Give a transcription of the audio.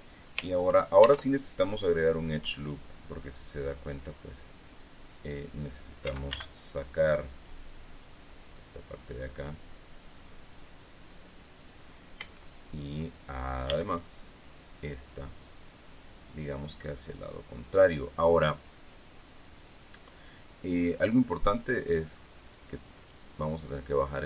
Y ahora sí necesitamos agregar un edge loop, porque si se da cuenta, pues necesitamos sacar esta parte de acá. Y además esta, digamos que hacia el lado contrario. Ahora, algo importante es que vamos a tener que bajar